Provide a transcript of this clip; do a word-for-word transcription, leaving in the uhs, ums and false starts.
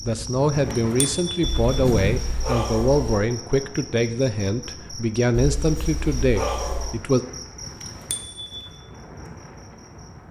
The snow had been recently pawed away, and the Wolverine, quick to take the hint, began instantly to dig. It was